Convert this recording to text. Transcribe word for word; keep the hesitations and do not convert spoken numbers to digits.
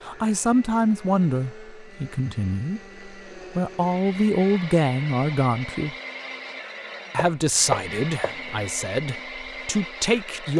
"I sometimes wonder," he continued, "where all the old gang are gone to." "Have decided," I said, "to take your